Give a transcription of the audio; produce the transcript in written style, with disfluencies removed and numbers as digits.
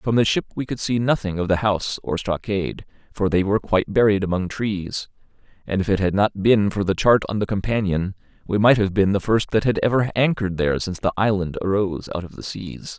From the ship we could see nothing of the house or stockade, for they were quite buried among trees, and if it had not been for the chart on the companion, we might have been the first that had ever anchored there since the island arose out of the seas.